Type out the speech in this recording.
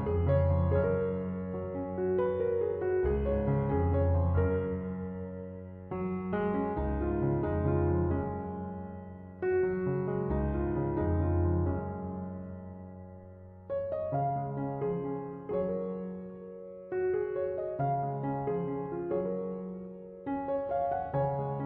(no speech)